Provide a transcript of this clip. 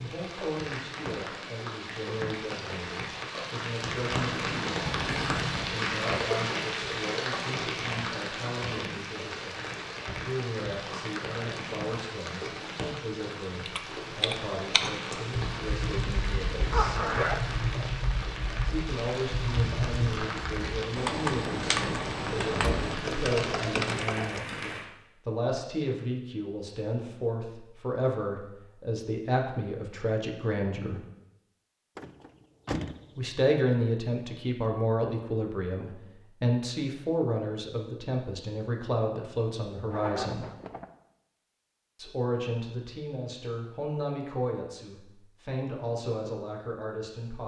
The last T of VQ will stand forth forever as the acme of tragic grandeur. We stagger in the attempt to keep our moral equilibrium and see forerunners of the tempest in every cloud that floats on the horizon. Its origin to the tea master Honnami Koyatsu, famed also as a lacquer artist and